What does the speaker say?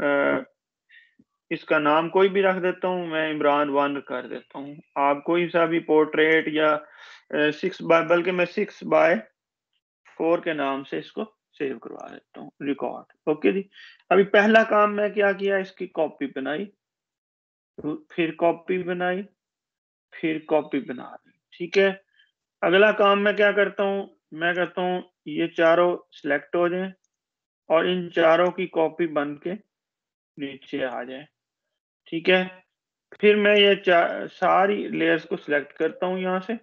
इसका नाम कोई भी रख देता हूँ, मैं इमरान 1 कर देता हूँ। आप कोई सा भी पोर्ट्रेट या 6 मैं 6x4 के नाम से इसको सेव करवा देता हूँ, रिकॉर्ड। ओके जी, अभी पहला काम मैं क्या किया, इसकी कॉपी बनाई, फिर कॉपी बनाई, फिर कॉपी बना दी। ठीक है, अगला काम मैं क्या करता हूँ, मैं कहता हूँ ये चारों सिलेक्ट हो जाएं और इन चारों की कॉपी बन के नीचे आ जाए। ठीक है, फिर मैं ये सारी लेयर्स को सिलेक्ट करता हूँ यहाँ से